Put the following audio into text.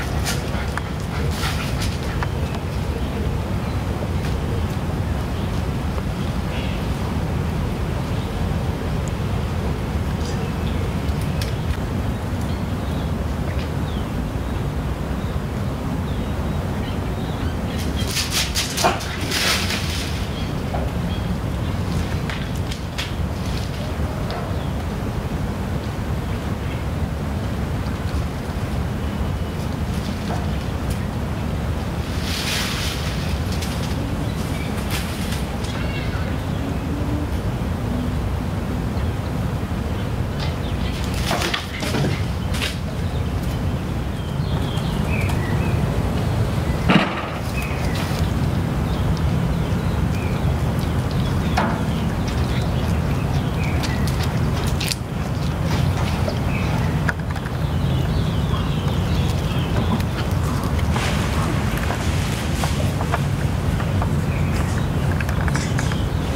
(no speech)